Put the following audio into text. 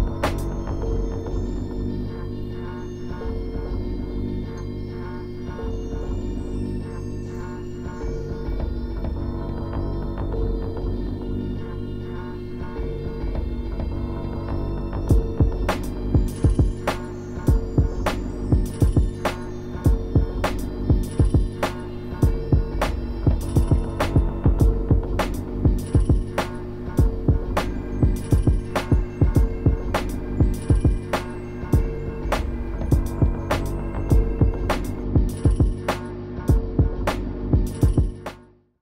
(no speech)